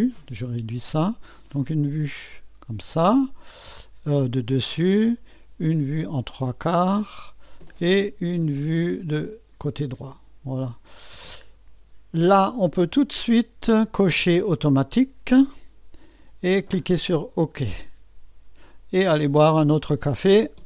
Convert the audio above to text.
Je réduis ça. Donc une vue comme ça, de dessus, une vue en 3/4 et une vue de côté droit. Voilà. Là, on peut tout de suite cocher automatique et cliquer sur OK. Et aller boire un autre café